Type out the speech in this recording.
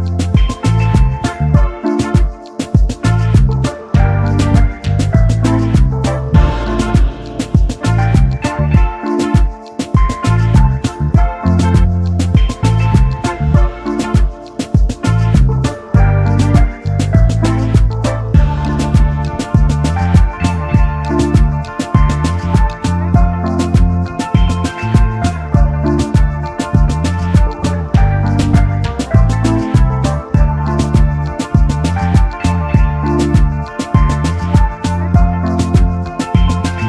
(no speech)